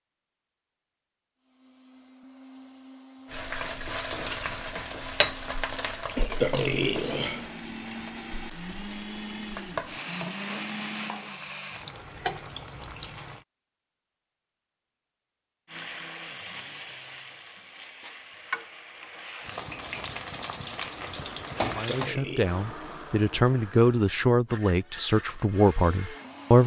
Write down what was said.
Finally shut down, they determined to go to the shore of the lake to search for the war party. However,